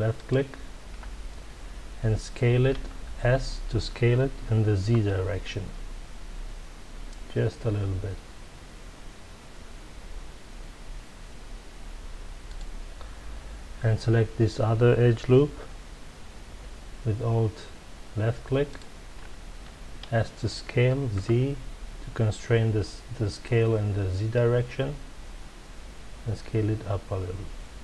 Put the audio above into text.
left click and scale it, S to scale it in the Z direction, just a little bit. And select this other edge loop with Alt left click, S to scale, Z to constrain the scale in the Z direction, and scale it up a little.